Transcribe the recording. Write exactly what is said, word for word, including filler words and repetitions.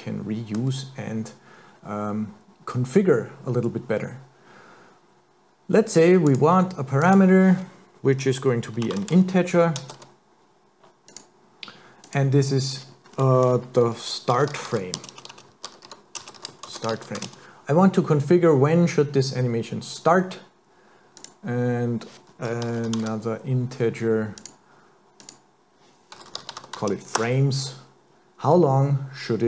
can reuse and um, configure a little bit better. Let's say we want a parameter which is going to be an integer, and this is uh, the start frame. Start frame. I want to configure when should this animation start, and another integer, call it frames. How long should